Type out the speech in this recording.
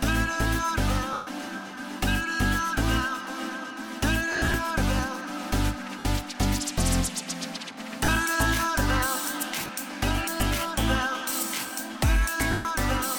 (no speech)